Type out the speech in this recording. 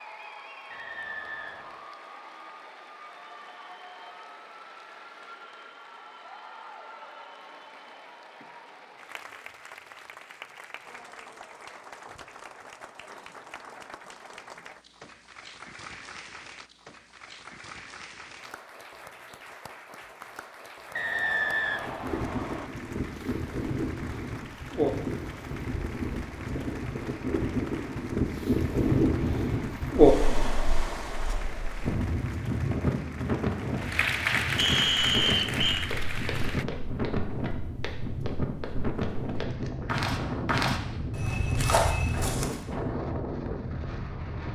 (no speech)